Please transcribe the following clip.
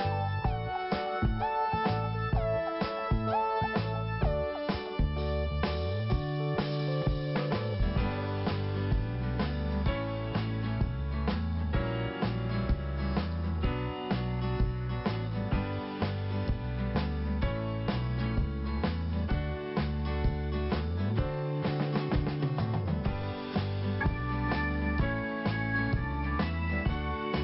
(no speech)